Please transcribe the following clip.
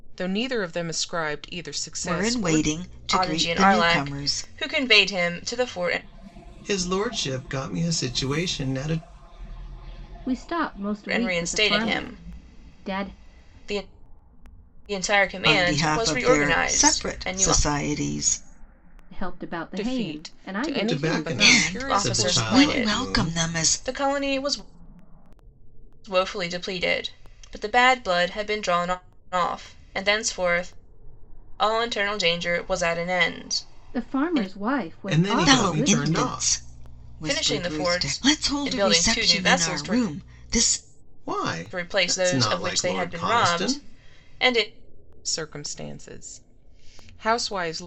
though neither of them ascribed either success or waiting to greet the newcomers, who conveyed him to the fort. His lordship got me a situation at a... We stopped most and reinstated him. Dad. The entire command was reorganized. Separate and societies. Helped about the defeat, and I did officers appointed. Welcome them as the colony was woefully depleted, but the bad blood had been drawn off, and thenceforth all internal danger was at an end. The farmer's wife was fellow infants. Finishing the forts and building 2 new vessels to replace those of which they had been robbed, and it circumstances. Housewives